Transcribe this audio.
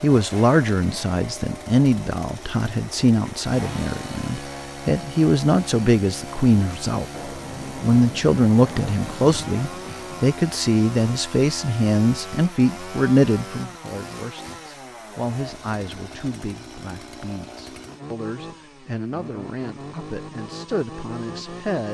He was larger in size than any doll Tot had seen outside of Maryland, yet he was not so big as the Queen herself. When the children looked at him closely, they could see that his face and hands and feet were knitted from colored worsteds, while his eyes were 2 big black beads. And another ran up it and stood upon his head.